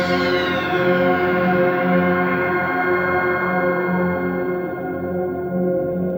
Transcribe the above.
(no speech)